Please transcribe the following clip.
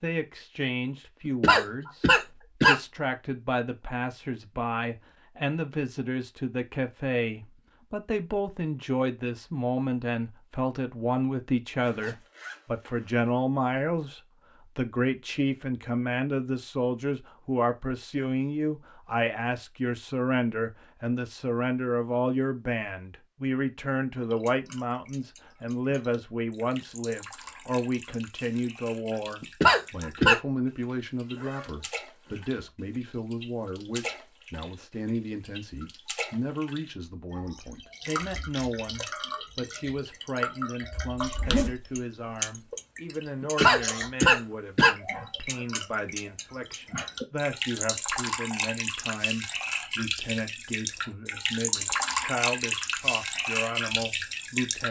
They exchanged few words, distracted by the passers by and the visitors to the café, but they both enjoyed this moment and felt at one with each other. But for General Miles, the great chief in command of the soldiers who are pursuing you, I ask your surrender and the surrender of all your band. We return to the White Mountains and live as we once lived, or we continue the war." By a careful manipulation of the dropper, the disc may be filled with water which, notwithstanding the intense heat, never reaches the boiling point. They met no one, but she was frightened and clung tighter to his arm. Even an ordinary man would have been pained by the infliction. "That you have proven many times," Lieutenant Gatewood admitted. "Childish talk, your Animal." Lieutenant